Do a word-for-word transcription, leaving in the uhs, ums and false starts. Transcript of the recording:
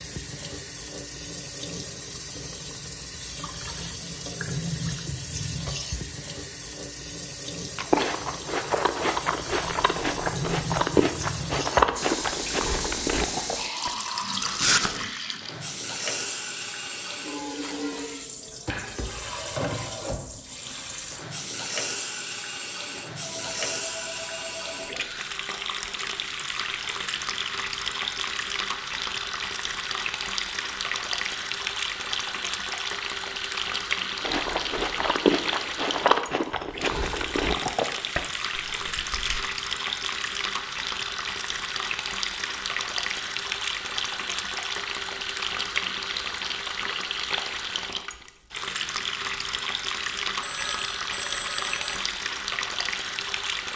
(no speech)